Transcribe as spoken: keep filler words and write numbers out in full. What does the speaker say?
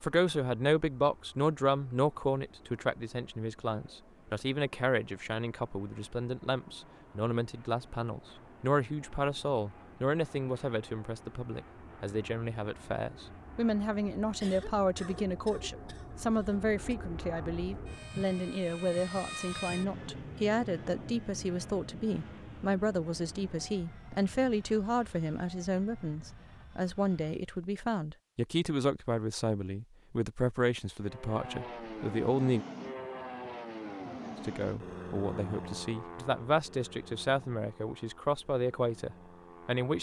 Fregoso had no big box, nor drum, nor cornet to attract the attention of his clients, not even a carriage of shining copper with resplendent lamps and ornamented glass panels, nor a huge parasol, nor anything whatever to impress the public, as they generally have at fairs. Women having it not in their power to begin a courtship, some of them very frequently, I believe, lend an ear where their hearts incline not. He added that deep as he was thought to be, my brother was as deep as he, and fairly too hard for him at his own weapons, as one day it would be found. Yaquita was occupied with Cybele, with the preparations for the departure, with the old Negro to go, or what they hoped to see, to that vast district of South America which is crossed by the equator, and in which